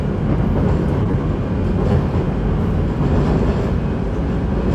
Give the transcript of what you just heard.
(no speech)